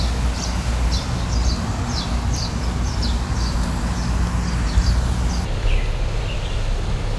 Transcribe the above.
(no speech)